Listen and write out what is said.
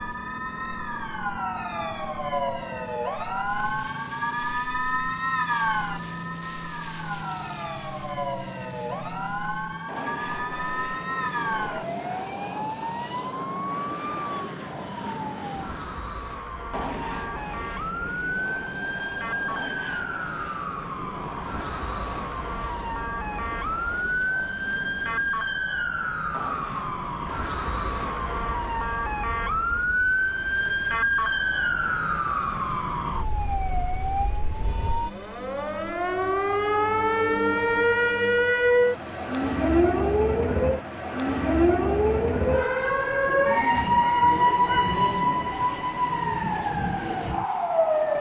(no speech)